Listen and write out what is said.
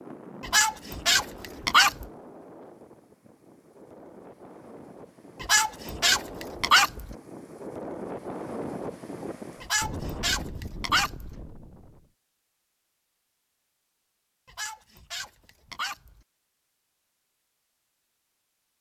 (no speech)